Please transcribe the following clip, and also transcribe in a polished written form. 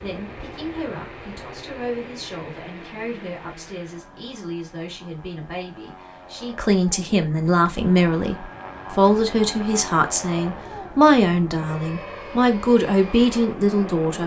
Then, picking her up, he tossed her over his shoulder and carried her upstairs as easily as though she had been a baby, she clinging to him, then laughing merrily. Folded her to his heart, saying, "My own darling, my good, obedient little daughter,